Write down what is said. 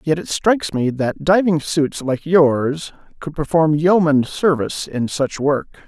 Yet it strikes me that diving suits like yours could perform yeoman service in such work.